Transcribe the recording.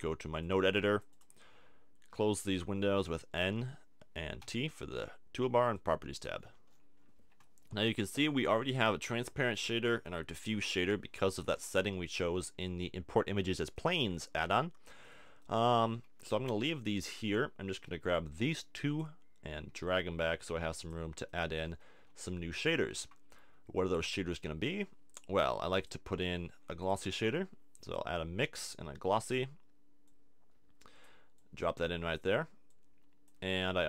go to my node editor, close these windows with N and T for the toolbar and properties tab. Now you can see we already have a transparent shader and our diffuse shader because of that setting we chose in the import images as planes add-on. So I'm going to leave these here. I'm just going to grab these two and drag them back so I have some room to add in some new shaders. What are those shaders going to be? Well, I like to put in a glossy shader, so I'll add a mix and a glossy. Drop that in right there. And I